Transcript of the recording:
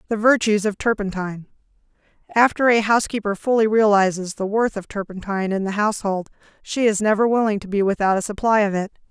The virtues of turpentine. After a housekeeper fully realizes the worth of turpentine in the household, she is never willing to be without a supply of it.